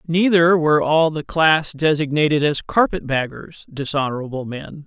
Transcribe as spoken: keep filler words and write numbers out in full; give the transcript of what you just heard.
Neither were all the class designated as carpetbaggers dishonorable men.